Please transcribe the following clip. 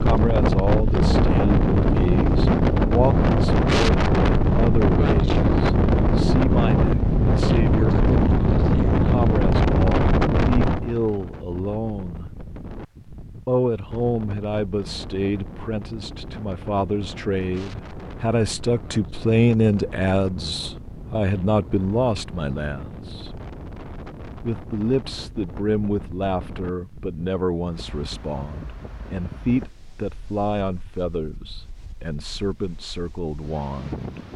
Comrades all that stand or gaze, walk this earth in other ways. See my neck and save your own. Comrades all, leave ill alone. Oh, at home had I but stayed, apprenticed to my father's trade. Had I stuck to plain and adze, I had not been lost, my lads. With lips that brim with laughter, but never once respond, and feet that fly on feathers, and serpent-circled wand.